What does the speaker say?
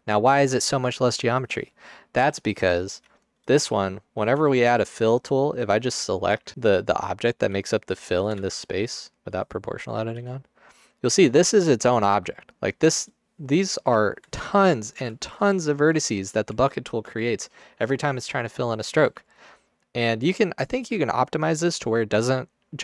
Now why is it so much less geometry? That's because this one, whenever we add a fill tool, if I just select the object that makes up the fill in this space without proportional editing on, you'll see this is its own object. Like these are tons and tons of vertices that the bucket tool creates every time it's trying to fill in a stroke. And I think you can optimize this to where it doesn't